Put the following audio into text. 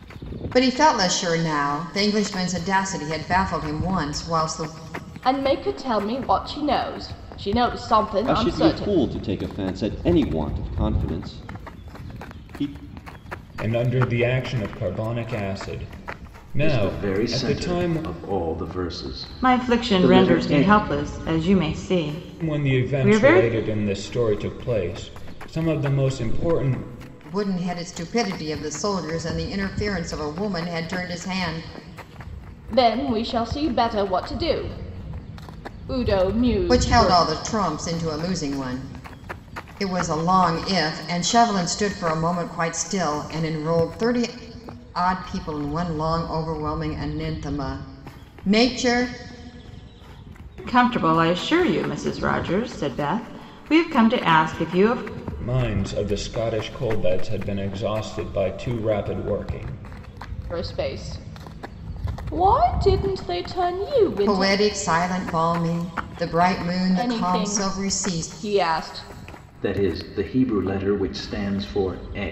But he felt less sure now. The Englishman's audacity had baffled him once, whilst the... And make her tell me what she knows. She knows something, I'm certain. I should be a fool to take offense at any want of confidence. And under the action of carbonic acid. Now, the very center at the time of all the verses. My affliction renders me helpless, as you may see. When the events related in this story took place, some of the most important... Wooden-headed stupidity of the soldiers and the interference of a woman had turned his hand. Then we shall see better what to do. Udo mused. Which held all the trumps into a losing one. It was a long if, and Chauvelin stood for a moment quite still and enrolled 30-odd people in one long, overwhelming anathema. Nature... Comfortable, I assure you, Mrs. Rogers, said Beth. We have come to ask if you have... Mines of the Scottish coal beds had been exhausted by too rapid working. For a space. Why didn't they turn you into... Poetic, silent, balmy, the bright moon, the calm, silvery seas, he asked. That is, the Hebrew letter which stands for A.